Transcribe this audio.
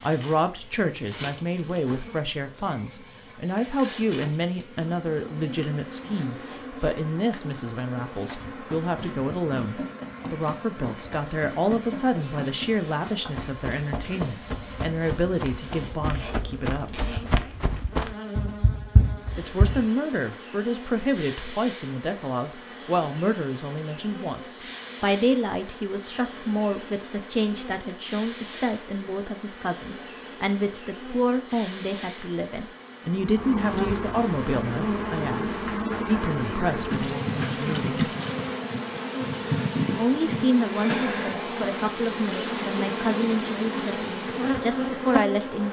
I've robbed churches, and I've made way with fresh air funds, and I've helped you in many another legitimate scheme. But in this, Mrs. Van Raffles, you'll have to go it alone. The Rockerbilts got there all of a sudden by the sheer lavishness of their entertainment and their ability to give bonds to keep it up. It's worse than murder, for it is prohibited twice in the Decalogue, while murder is only mentioned once." By daylight he was struck more with the change that had shown itself in both of his cousins, and with the poor home they had to live in. "And you didn't have to use the automobile, then?" I asked, deeply impressed with his ingenuity. "Only seen her once with her for a couple of minutes when my cousin introduced her to me, just before I left England